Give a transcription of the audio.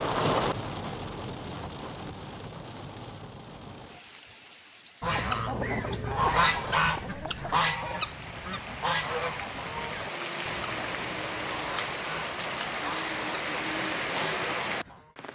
(no speech)